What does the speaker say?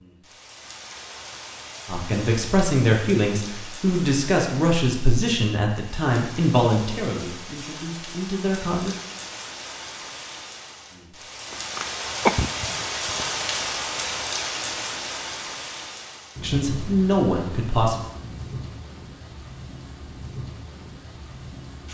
Talking of expressing their feelings, who discussed Russia's position at the time involuntarily introduced into their conversation. No one could possibly